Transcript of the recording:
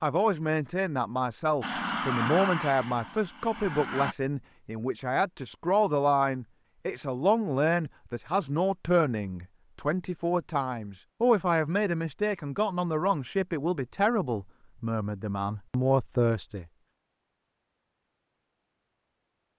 I've always maintained that myself, from the moment I had my first copybook lesson in which I had to scrawl the line, "It's a long lane that has no turning," 24 times. "Oh, if I have made a mistake and gotten on the wrong ship it will be terrible," murmured the man, more thirsty.